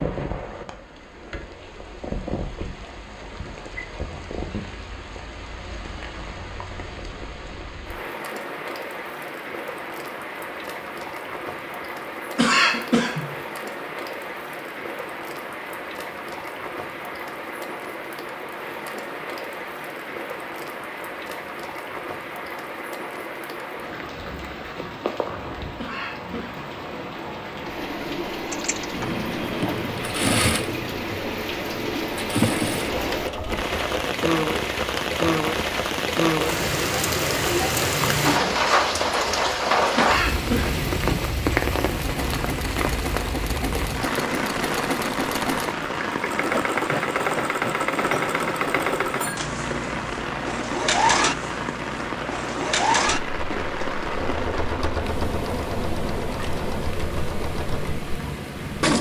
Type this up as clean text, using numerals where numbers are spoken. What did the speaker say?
(no speech)